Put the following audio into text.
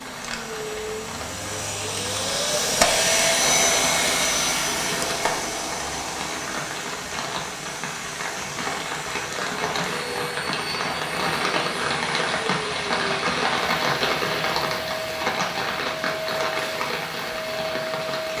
(no speech)